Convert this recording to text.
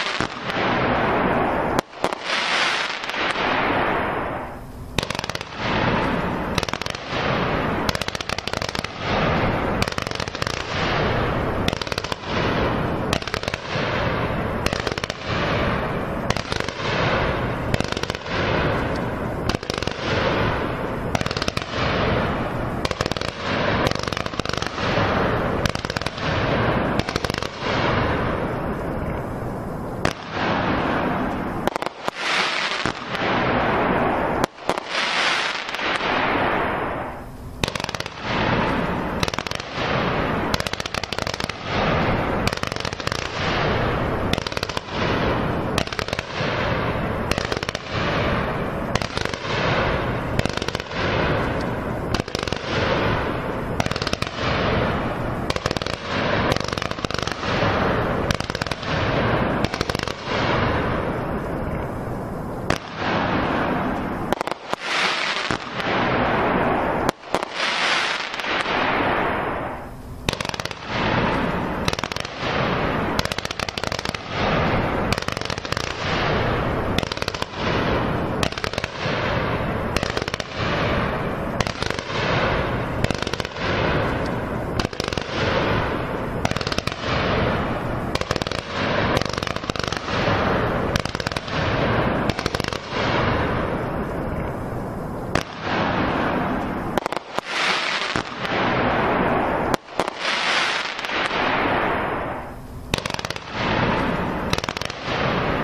(no speech)